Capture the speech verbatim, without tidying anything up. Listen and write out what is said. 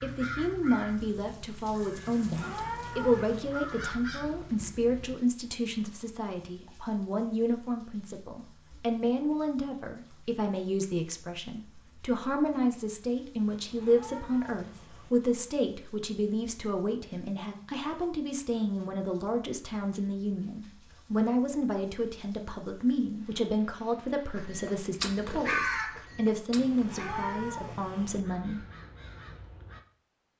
If the human mind be left to follow its own bent, it will regulate the temporal and spiritual institutions of society upon one uniform principle; and man will endeavor, if I may use the expression, to harmonize the state in which he lives upon earth with the state which he believes to await him in heaven. I happened to be staying in one of the largest towns in the Union, when I was invited to attend a public meeting which had been called for the purpose of assisting the Poles, and of sending them supplies of arms and money.